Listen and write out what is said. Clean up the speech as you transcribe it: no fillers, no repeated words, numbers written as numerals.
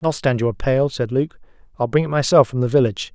"I'll stand you a pail," said Luke. "I'll bring it myself from the village.